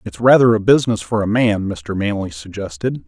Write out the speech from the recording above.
"It's rather a business for a man," Mr. Manley suggested.